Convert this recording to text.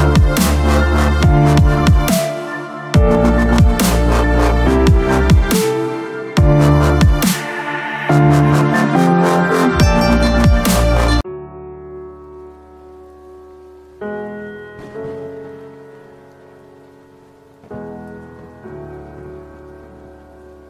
(no speech)